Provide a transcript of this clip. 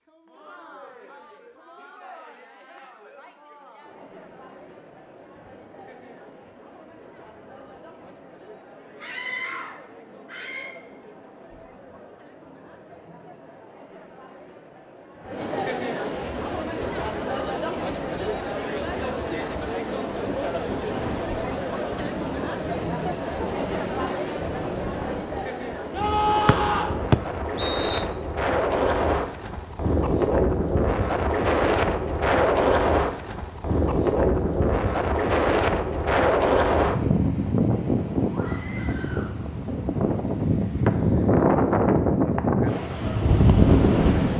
Come on! Come on!